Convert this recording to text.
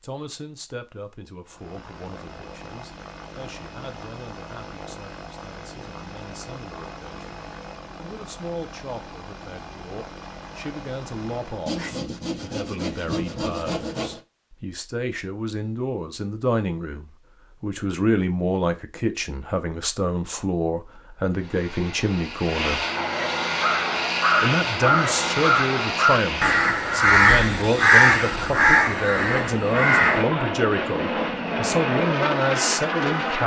Thomasin stepped up into a fork of one of the pictures, as she had done under happier circumstances on many similar occasions, and with a small chopper prepared for, she began to lop off the heavily buried boughs. Eustacia was indoors in the dining room, which was really more like a kitchen, having a stone floor and a gaping chimney corner. In that dance schedule of triumph, seeing men brought down to the cockpit with their legs and arms blown to Jericho, I saw the young man as settled in